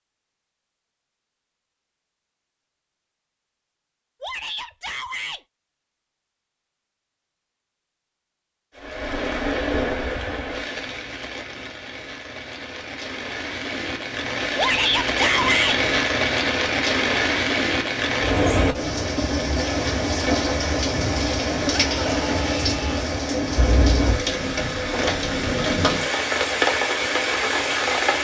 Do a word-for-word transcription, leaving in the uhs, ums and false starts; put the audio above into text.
What are you doing? What are you doing?